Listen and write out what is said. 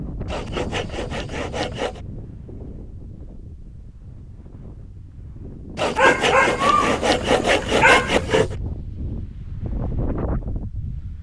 (no speech)